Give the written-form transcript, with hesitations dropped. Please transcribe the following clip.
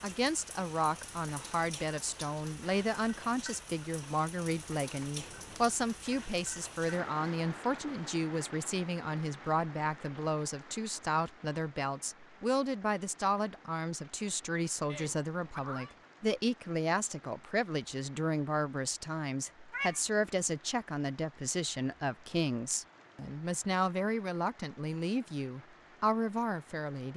Against a rock on a hard bed of stone lay the unconscious figure of Marguerite Blakeney, while some few paces further on the unfortunate Jew was receiving on his broad back the blows of 2 stout leather belts, wielded by the stolid arms of 2 sturdy soldiers of the Republic. The ecclesiastical privileges during barbarous times had served as a check on the deposition of kings. I must now very reluctantly leave you. Au revoir, fair lady.